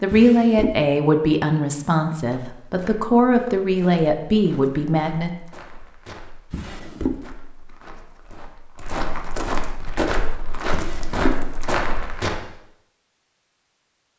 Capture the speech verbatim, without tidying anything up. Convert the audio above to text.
The relay at A would be unresponsive, but the core of the relay at B would be magnetic.